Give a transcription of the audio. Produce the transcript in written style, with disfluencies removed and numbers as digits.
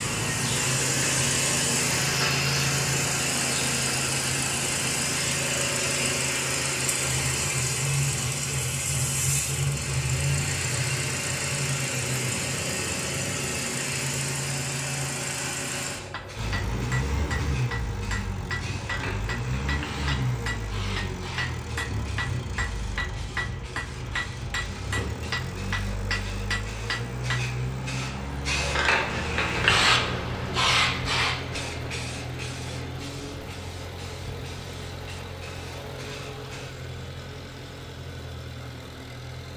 (no speech)